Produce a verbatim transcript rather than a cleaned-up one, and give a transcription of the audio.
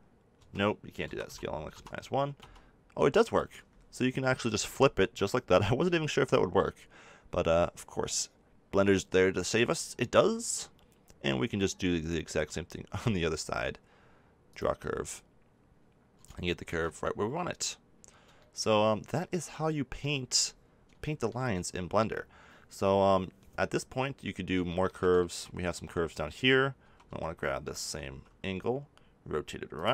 Nope, you can't do that. Scale on minus one. Oh, it does work. So you can actually just flip it just like that. I wasn't even sure if that would work. But, uh, of course, Blender's there to save us. It does. And we can just do the exact same thing on the other side. Draw a curve. And get the curve right where we want it. So, um, that is how you paint paint the lines in Blender. So, um, at this point, you could do more curves. We have some curves down here. I want to grab this same angle, rotate it around.